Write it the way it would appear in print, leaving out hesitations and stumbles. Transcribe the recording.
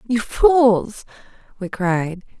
"You fools!" we cried,